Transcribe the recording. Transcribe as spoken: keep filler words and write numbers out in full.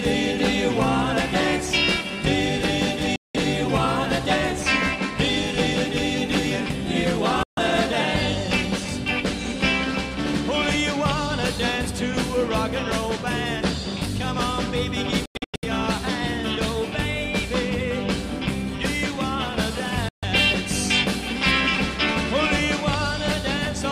(no speech)